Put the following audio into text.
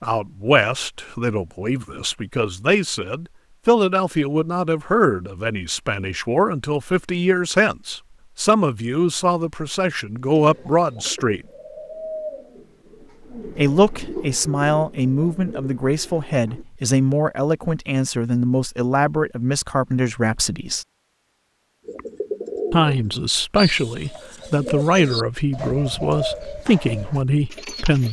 Out west, they don't believe this because they said Philadelphia would not have heard of any Spanish War until 50 years hence. Some of you saw the procession go up Broad Street. A look, a smile, a movement of the graceful head is a more eloquent answer than the most elaborate of Miss Carpenter's rhapsodies. Times especially that the writer of Hebrews was thinking when he penned